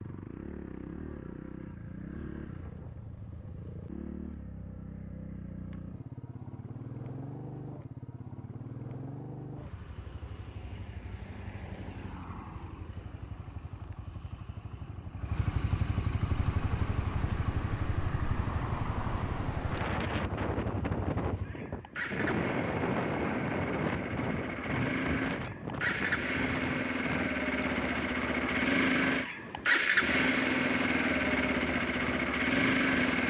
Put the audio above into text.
(no speech)